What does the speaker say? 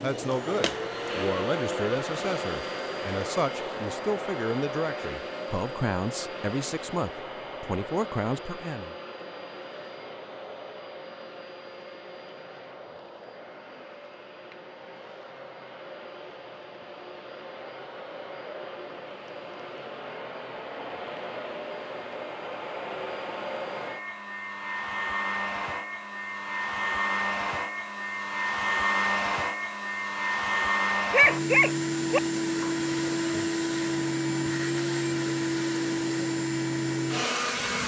That's no good. You are registered as assessor, and as such, you still figure in the direction. 12 crowns every 6 months, 24 crowns per annum.